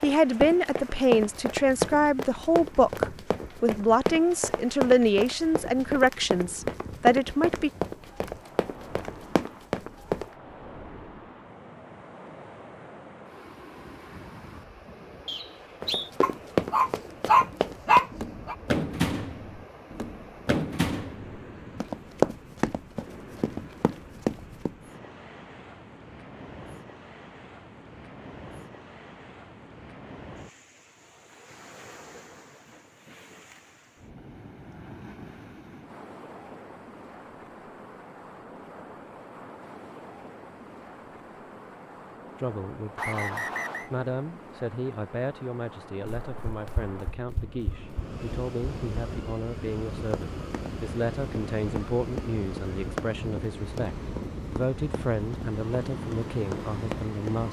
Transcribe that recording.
He had been at the pains to transcribe the whole book, with blottings, interlineations, and corrections, that it might be struggle with time. Madame, said he, I bear to your majesty a letter from my friend the Count de Guiche, who told me he had the honour of being your servant. This letter contains important news and the expression of his respect. Devoted friend and a letter from the king, our husband and master.